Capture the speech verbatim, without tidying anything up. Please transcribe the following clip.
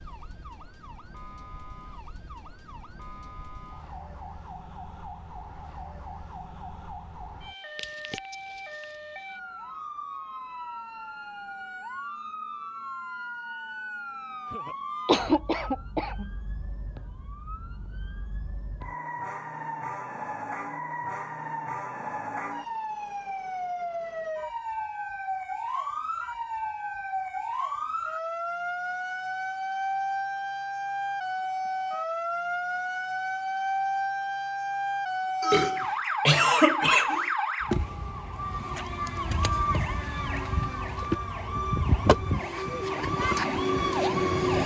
(no speech)